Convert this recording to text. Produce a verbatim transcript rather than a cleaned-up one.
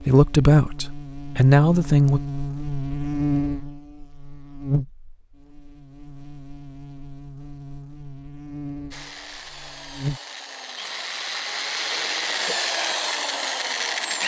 They looked about, and now the thing looked...